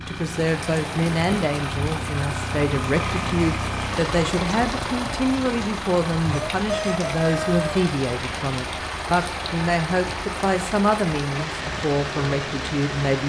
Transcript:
to preserve both men and angels in a state of rectitude, that they should have continually before them the punishment of those who have deviated from it, but who may hope that by some other means a fall from rectitude may be